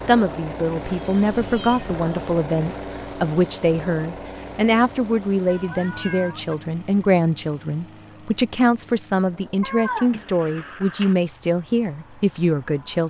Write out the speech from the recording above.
Some of these little people never forgot the wonderful events of which they heard, and afterward related them to their children and grandchildren, which accounts for some of the interesting stories which you may still hear if you are good children.